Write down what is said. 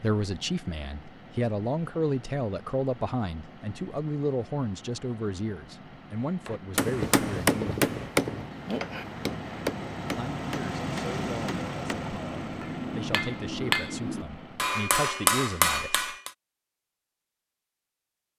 There was a chief man. He had a long curly tail that curled up behind, and 2 ugly little horns just over his ears, and 1 foot was very clear and neat. They shall take the shape that suits them, and he touched the ears of Midas.